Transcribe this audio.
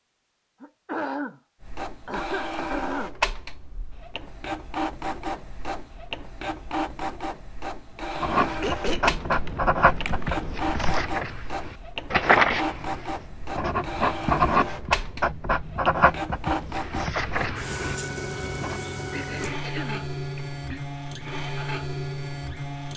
(no speech)